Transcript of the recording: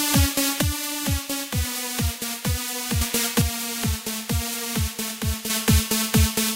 (no speech)